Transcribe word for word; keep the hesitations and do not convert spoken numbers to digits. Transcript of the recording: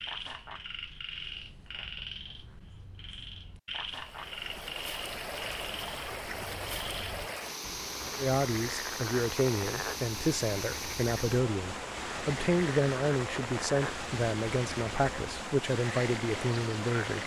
Of Eurycanian and Tisander in Apododium, obtained then army should be sent them against Naupactus, which had invited the Athenian invasion.